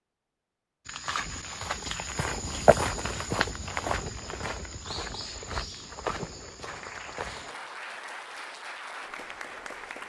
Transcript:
(no speech)